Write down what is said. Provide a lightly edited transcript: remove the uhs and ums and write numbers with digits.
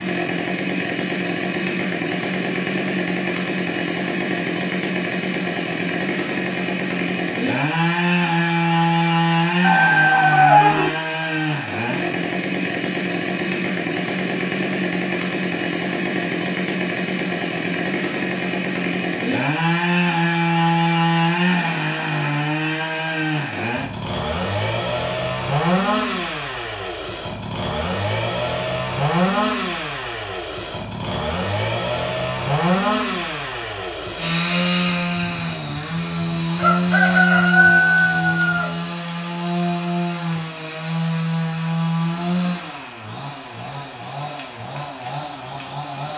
(no speech)